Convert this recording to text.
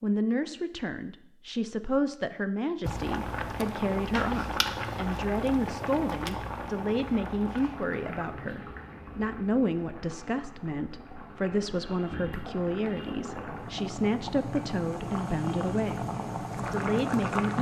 When the nurse returned, she supposed that Her Majesty had carried her off, and dreading the scolding, delayed making inquiry about her, not knowing what disgust meant, for this was one of her peculiarities. She snatched up the toad and bounded away. Delayed making